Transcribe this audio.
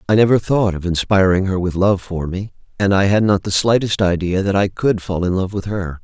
I never thought of inspiring her with love for me, and I had not the slightest idea that I could fall in love with her.